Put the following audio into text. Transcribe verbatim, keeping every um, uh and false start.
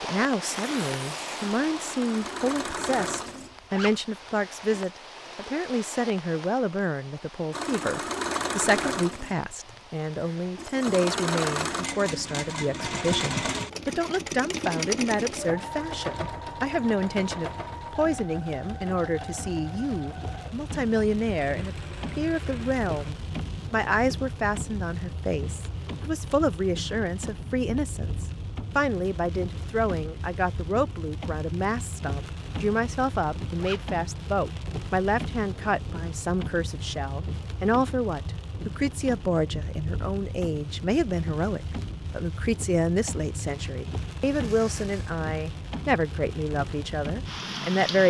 Now, suddenly, her mind seemed wholly possessed. A mention of Clark's visit, apparently setting her well aburn with the pole fever. The second week passed, and only ten days remained before the start of the expedition. But don't look dumbfounded in that absurd fashion. I have no intention of poisoning him in order to see you, multimillionaire, in a peer of the realm. My eyes were fastened on her face. It was full of reassurance, of free innocence. Finally, by dint of throwing, I got the rope loop round a mast stump, drew myself up, and made fast the boat, my left hand cut by some cursed shell. And all for what? Lucrezia Borgia, in her own age, may have been heroic, but Lucrezia in this late century, David Wilson and I never greatly loved each other, and that very